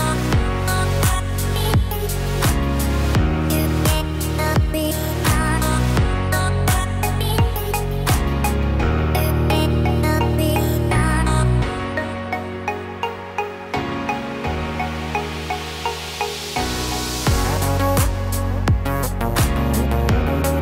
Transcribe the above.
(no speech)